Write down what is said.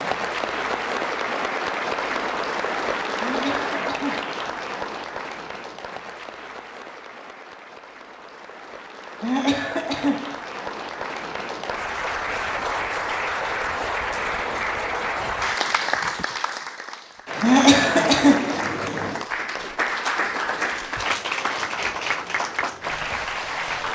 (no speech)